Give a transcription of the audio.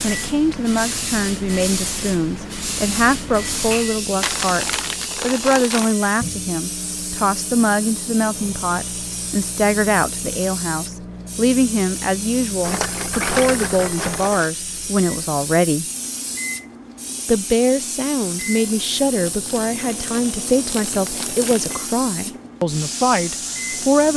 When it came to the mug's turn to be made into spoons, it half broke poor little Gluck's heart, but the brothers only laughed at him, tossed the mug into the melting pot, and staggered out to the alehouse, leaving him, as usual, to pour the gold into bars when it was all ready. The bare sound made me shudder before I had time to say to myself it was a cry. In the fight, forever